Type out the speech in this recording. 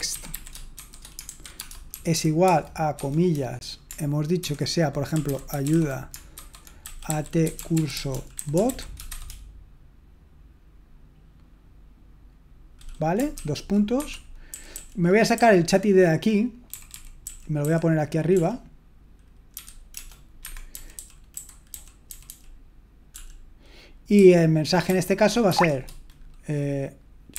es igual a comillas, hemos dicho que sea, por ejemplo, ayuda at curso bot, ¿vale? 2 puntos. Me voy a sacar el chat ID de aquí, me lo voy a poner aquí arriba. Y el mensaje en este caso va a ser